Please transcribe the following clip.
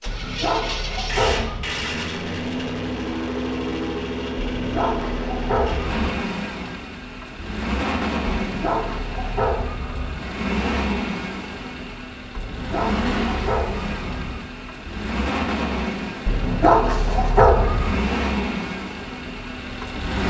(no speech)